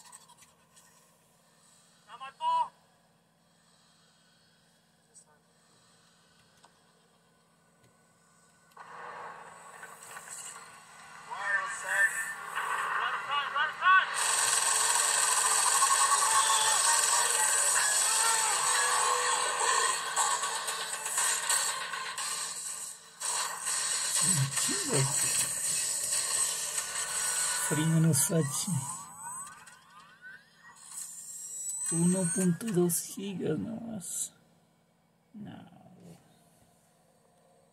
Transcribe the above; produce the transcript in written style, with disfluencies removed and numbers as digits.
Not my fault. This time. Wire set. Right of time, right of time. FreeMenos7 1.2 gigas nomás. No.